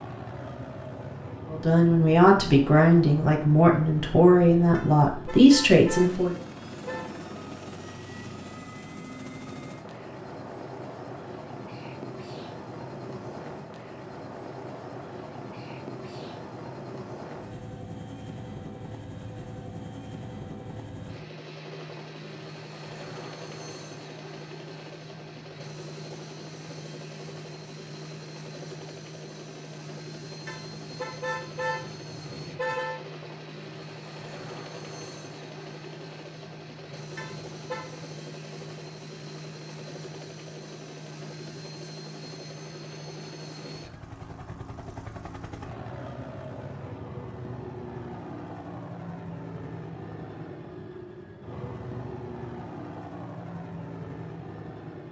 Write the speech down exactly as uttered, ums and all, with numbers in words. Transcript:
Well done when we ought to be grinding like Morton and Torrey and that lot. These traits in forty.